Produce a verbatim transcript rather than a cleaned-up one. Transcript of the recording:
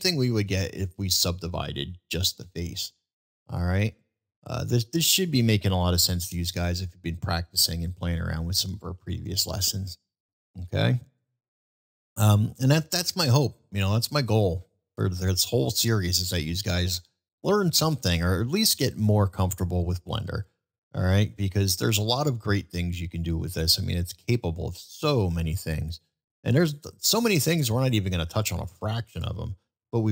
thing we would get if we subdivided just the face. All right. Uh, this, this should be making a lot of sense to you guys if you've been practicing and playing around with some of our previous lessons. Okay. Um, and that, that's my hope. You know, that's my goal for this whole series, is that you guys learn something, or at least get more comfortable with Blender. All right. Because there's a lot of great things you can do with this. I mean, it's capable of so many things, and there's so many things we're not even going to touch on a fraction of them.